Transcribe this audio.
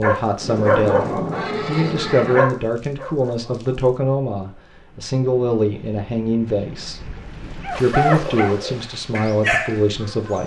or hot summer day, you discover in the darkened coolness of the tokonoma a single lily in a hanging vase. Dripping with dew, it seems to smile at the foolishness of life.